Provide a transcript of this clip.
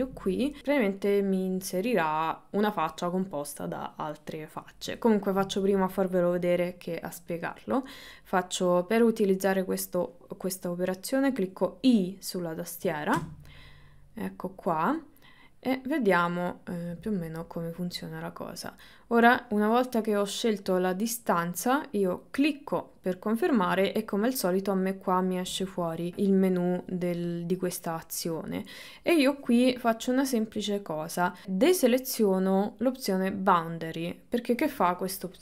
qui praticamente mi inserirà una faccia composta da altre facce. Comunque faccio prima a farvelo vedere che a spiegarlo. Per utilizzare questa operazione clicco I sulla tastiera, ecco qua, e vediamo più o meno come funziona la cosa. Ora, una volta che ho scelto la distanza, io clicco per confermare e come al solito a me qua mi esce fuori il menu di questa azione e io qui faccio una semplice cosa: deseleziono l'opzione boundary, perché che fa questa